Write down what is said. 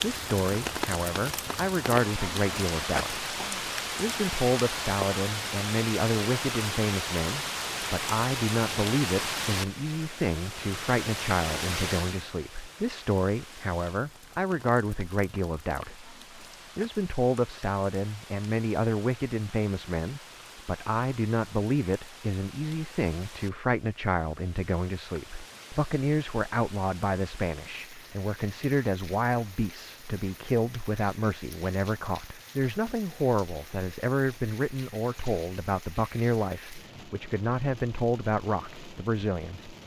This story, however, I regard with a great deal of doubt. It has been told of Saladin and many other wicked and famous men, but I do not believe it is an easy thing to frighten a child into going to sleep. This story, however, I regard with a great deal of doubt. It has been told of Saladin and many other wicked and famous men, but I do not believe it is an easy thing to frighten a child into going to sleep. Buccaneers were outlawed by the Spanish, and were considered as wild beasts to be killed without mercy whenever caught. There's nothing horrible that has ever been written or told about the buccaneer life which could not have been told about Rock, the Brazilian.